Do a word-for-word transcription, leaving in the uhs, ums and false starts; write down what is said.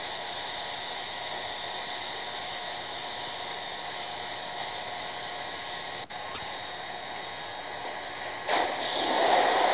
(no speech)